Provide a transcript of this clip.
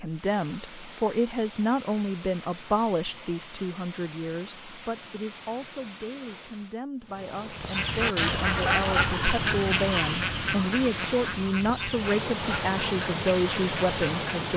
condemned, for it has not only been abolished these 200 years, but it is also daily condemned by us and fairies under our perpetual ban, and we exhort you not to rake up the ashes of those whose weapons have been